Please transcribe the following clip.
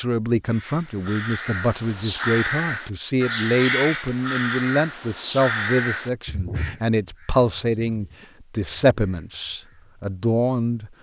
inexorably confronted with Mr. Butteridge's great heart, to see it laid open in relentless self-vivisection, and its pulsating discepiments adorned